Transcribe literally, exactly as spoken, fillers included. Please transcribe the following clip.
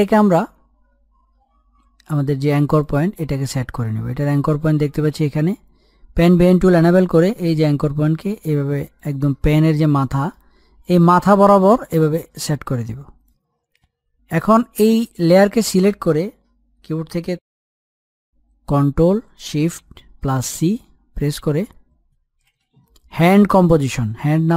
এটাকে আমরা আমাদের যে অ্যাঙ্কর পয়েন্ট এটাকে সেট করে নেব। এটার অ্যাঙ্কর পয়েন্ট দেখতে পাচ্ছি এখানে। পেন বেন টুল এনেবল করে এই যে অ্যাঙ্কর পয়েন্টকে এইভাবে একদম পেনের যে মাথা এই মাথা বরাবর এভাবে সেট করে দিব। এখন এই লেয়ারকে সিলেক্ট করে কিবোর্ড থেকে control shift plus C press করে হ্যান্ড কম্পোজিশন হ্যান্ড